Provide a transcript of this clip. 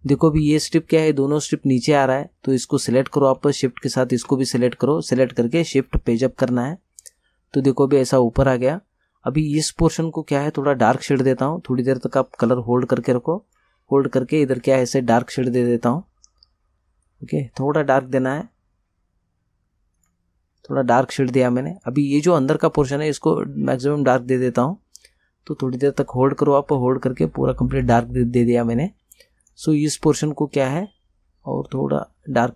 देखो अभी ये स्ट्रिप क्या है, दोनों स्ट्रिप नीचे आ रहा है, तो इसको सिलेक्ट करो आप शिफ्ट के साथ, इसको भी सिलेक्ट करो, सिलेक्ट करके शिफ्ट पेज अप करना है। तो देखो अभी ऐसा ऊपर आ गया। अभी इस पोर्शन को क्या है थोड़ा डार्क शेड देता हूँ, थोड़ी देर तक आप कलर होल्ड करके रखो, होल्ड करके इधर क्या है ऐसे डार्क शेड दे देता हूँ। ओके, थोड़ा डार्क देना है, थोड़ा डार्क शेड दिया मैंने। अभी ये जो अंदर का पोर्शन है इसको मैक्सिमम डार्क दे देता हूँ, तो थोड़ी देर तक होल्ड करो आप, होल्ड करके पूरा कंप्लीट डार्क दे दिया मैंने। सो इस पोर्शन को क्या है और थोड़ा डार्क